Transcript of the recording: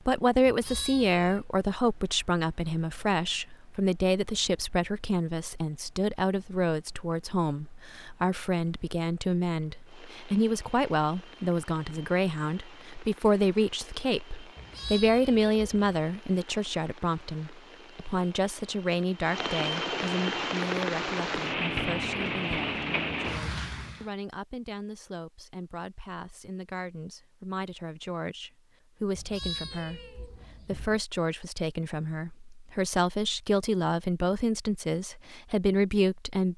But whether it was the sea air or the hope which sprung up in him afresh, from the day that the ship spread her canvas and stood out of the roads towards home, our friend began to amend, and he was quite well, though as gaunt as a greyhound, before they reached the Cape. They buried Amelia's mother in the churchyard at Brompton, upon just such a rainy, dark day as Amelia recollected when first she had been there. Running up and down the slopes and broad paths in the gardens reminded her of George, who was taken from her. The first George was taken from her. Her selfish, guilty love in both instances had been rebuked and